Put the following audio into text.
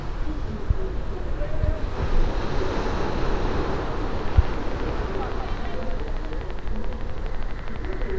(no speech)